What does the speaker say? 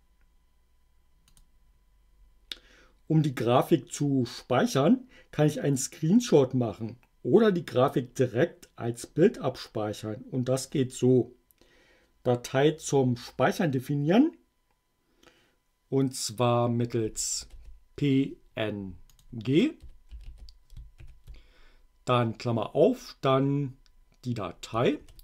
Um die Grafik zu speichern, kann ich einen Screenshot machen oder die Grafik direkt als Bild abspeichern. Und das geht so. Datei zum Speichern definieren. Und zwar mittels PNG. Dann Klammer auf, dann die Datei.